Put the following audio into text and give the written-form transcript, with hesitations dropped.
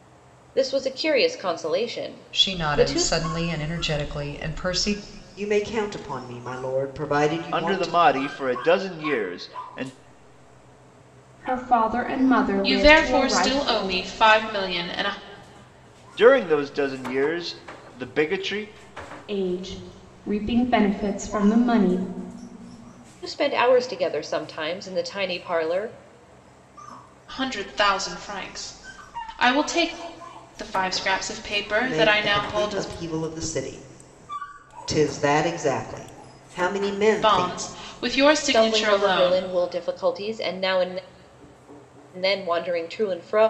This was a curious consolation. She nodded suddenly and energetically, and Percy... You may count upon me, my lord, provided you under the Mahdi for a dozen years, and... Her father and mother... You therefore still owe me 5 million and a... During those dozen years, the bigotry... Age, reaping benefits from the money. You spend hours together sometimes in the tiny parlor. 100,000 francs. I will take the 5 scraps of paper that I now hold as upheaval of the city. 'Tis that exactly. How many men? Bonds, with your signature alone. Berlin will difficulties, and now and then wandering to and fro.